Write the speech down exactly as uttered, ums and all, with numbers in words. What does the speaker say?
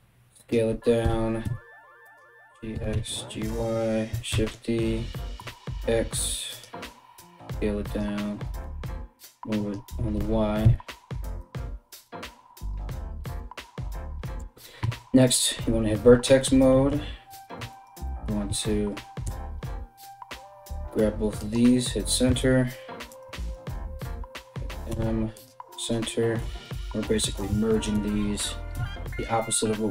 scale it down, G X, G Y, Shift D, X, scale it down, move it on the Y. Next, you want to hit vertex mode. You want to grab both of these, hit center, hit M, center. We're basically merging these, the opposite of what